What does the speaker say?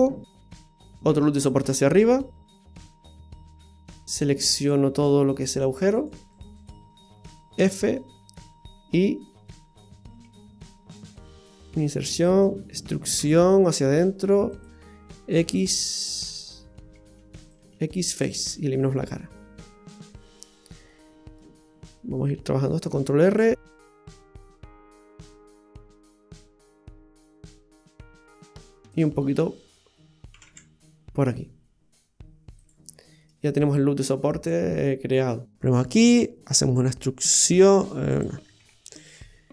Otro luz de soporte hacia arriba. Selecciono todo lo que es el agujero. F. Y inserción, extrusión hacia adentro. X face. Y eliminamos la cara. Vamos a ir trabajando esto. Control R. Y un poquito por aquí. Ya tenemos el loop de soporte creado. Ponemos aquí, hacemos una extrusión.